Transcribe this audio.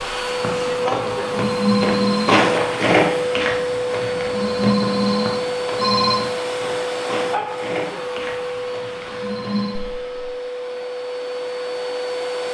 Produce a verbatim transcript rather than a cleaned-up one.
(no speech)